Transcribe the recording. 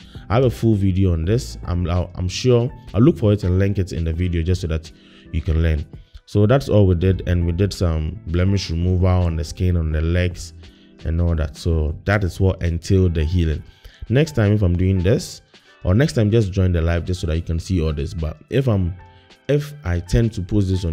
I have a full video on this. I'm sure I'll look for it and link it in the video just so that you can learn. So that's all we did, and we did some blemish removal on the skin, on the legs and all that. So that is what entailed the healing. Next time, if I'm doing this, or next time, just join the live just so that you can see all this. But if I tend to post this on